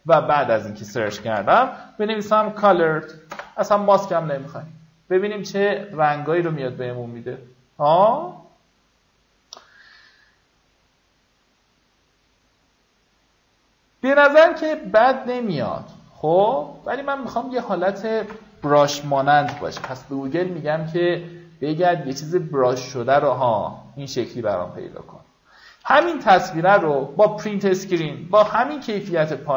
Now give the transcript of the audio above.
و بعد از اینکه سرچ کردم بنویسم colored، اصلا ماسک هم نمیخوایم، ببینیم چه رنگایی رو میاد بهمون میده. به نظر که بد نمیاد، خب ولی من میخوام یه حالت براش مانند باشه. پس به گوگل میگم که بگرد یه چیز براش شده رو این شکلی برام پیدا کن. همین تصویر رو با پرینت اسکرین با همین کیفیت